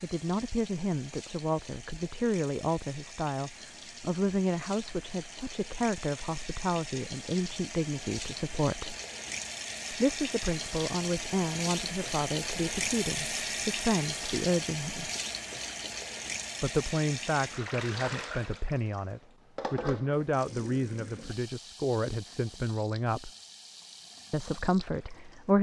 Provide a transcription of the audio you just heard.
It did not appear to him that Sir Walter could materially alter his style of living in a house which had such a character of hospitality and ancient dignity to support. This was the principle on which Anne wanted her father to be proceeding, his friends to be urging him. But the plain fact was that he hadn't spent a penny on it, which was no doubt the reason of the prodigious score it had since been rolling up. Of comfort,